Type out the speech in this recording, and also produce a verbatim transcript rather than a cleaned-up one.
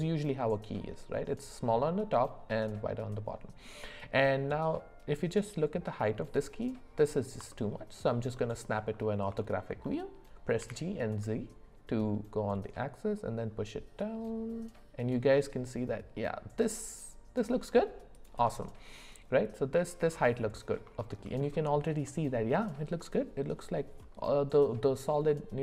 usually how a key is, right? It's smaller on the top and wider on the bottom. And now if you just look at the height of this key, this is just too much. So I'm just going to snap it to an orthographic wheel, press G and Z to go on the axis and then push it down. And you guys can see that, yeah, this, this looks good. Awesome. Right? So this, this height looks good of the key. And you can already see that, yeah, it looks good. It looks like uh, the, the solid